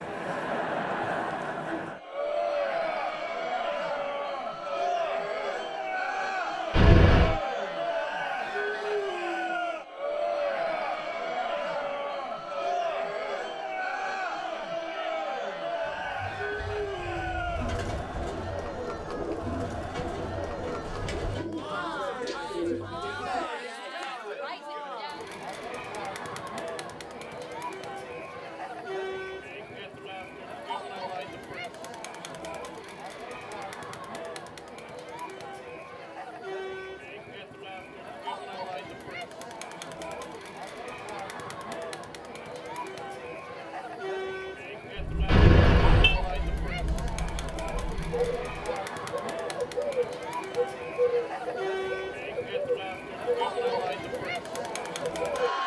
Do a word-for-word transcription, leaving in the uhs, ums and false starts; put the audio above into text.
(no speech)